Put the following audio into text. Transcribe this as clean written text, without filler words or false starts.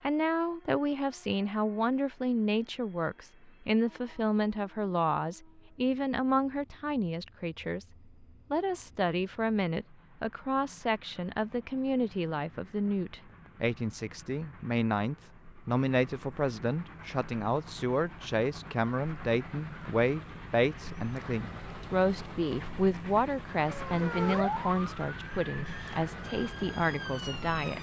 And now that we have seen how wonderfully nature works in the fulfillment of her laws, even among her tiniest creatures, let us study for a minute a cross-section of the community life of the Newt. 1860, May 9th. Nominated for president, shutting out Seward, Chase, Cameron, Dayton, Wade, Bates, and McLean. Roast beef with watercress and vanilla cornstarch pudding as tasty articles of diet.